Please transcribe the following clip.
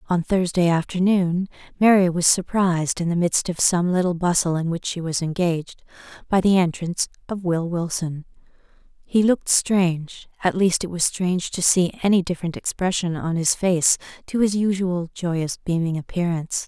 On Thursday afternoon, Mary was surprised in the midst of some little bustle in which she was engaged by the entrance of Will Wilson. He looked strange, at least it was strange to see any different expression on his face to his usual joyous beaming appearance.